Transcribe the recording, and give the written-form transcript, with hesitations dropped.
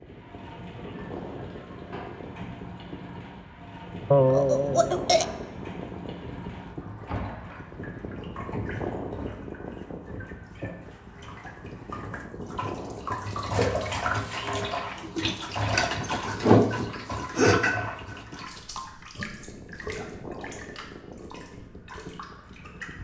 (no speech)